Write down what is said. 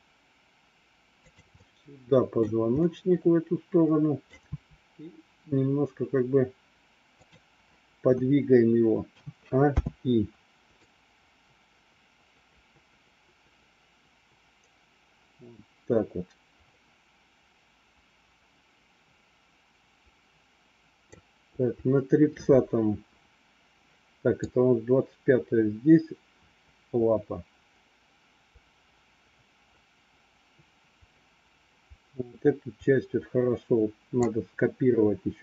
Сюда позвоночник в эту сторону. И немножко как бы подвигаем его. И. Вот так вот. Так, на 30-м. Так, это у нас 25-я здесь лапа. Вот эту часть вот хорошо надо скопировать еще.